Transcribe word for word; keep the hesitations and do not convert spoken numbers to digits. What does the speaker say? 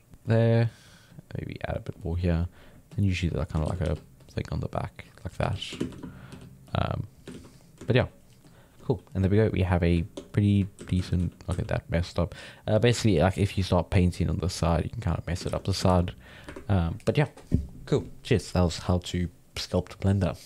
there. Maybe add a bit more here. And usually like kind of like a thing on the back like that. Um, but yeah, cool. And there we go. We have a pretty decent, okay, that messed up. Uh, basically, like if you start painting on the side, you can kind of mess it up the side. Um, but yeah, cool. Cheers. That was how to sculpt Blender.